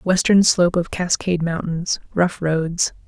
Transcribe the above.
western slope of Cascade Mountains, rough roads,